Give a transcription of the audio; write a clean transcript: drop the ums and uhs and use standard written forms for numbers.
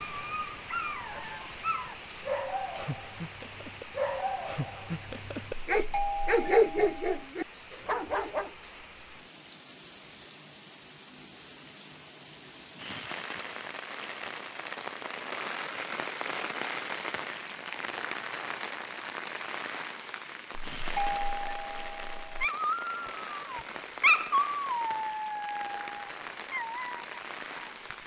(no speech)